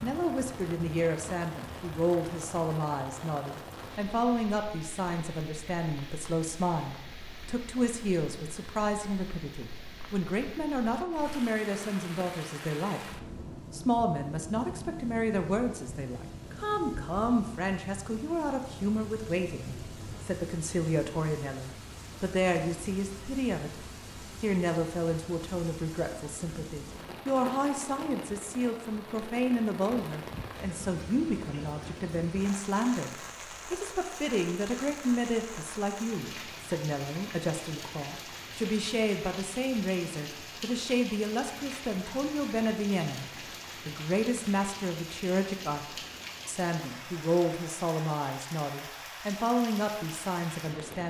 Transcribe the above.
Nello whispered in the ear of Sandra, who rolled his solemn eyes, nodded, and following up these signs of understanding with a slow smile, took to his heels with surprising rapidity. When great men are not allowed to marry their sons and daughters as they like, small men must not expect to marry their words as they like. Come, come, Francesco, you are out of humor with waiting, said the conciliatory Nello. But there, you see, is the pity of it. Here Nello fell into a tone of regretful sympathy. Your high science is sealed from the profane and the vulgar, and so you become an object of envy and slander. It is but fitting that a great medicus like you, said Nello, adjusting the cloth, should be shaved by the same razor that has shaved the illustrious Antonio Benevieni, the greatest master of the chirurgic art. Sandra, who rolled his solemn eyes, nodded, and following up these signs of understanding,